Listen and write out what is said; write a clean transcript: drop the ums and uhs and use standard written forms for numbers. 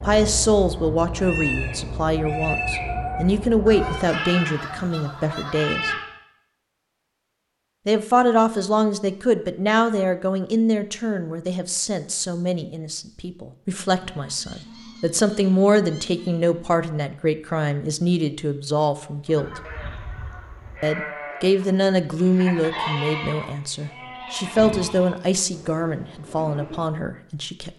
Pious souls will watch over you and supply your wants, and you can await without danger the coming of better days. They have fought it off as long as they could, but now they are going in their turn where they have sent so many innocent people. Reflect, my son, that something more than taking no part in that great crime is needed to absolve from guilt. Ed gave the nun a gloomy look and made no answer. She felt as though an icy garment had fallen upon her, and she kept